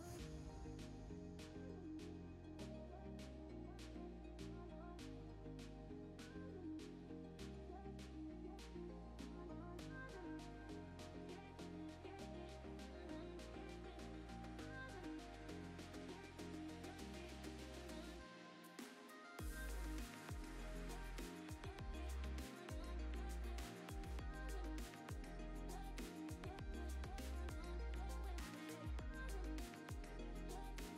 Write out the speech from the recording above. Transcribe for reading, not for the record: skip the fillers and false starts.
(no speech)